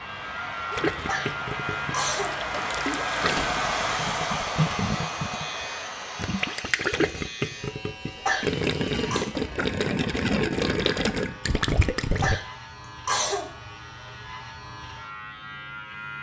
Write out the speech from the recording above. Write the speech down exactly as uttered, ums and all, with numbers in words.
(no speech)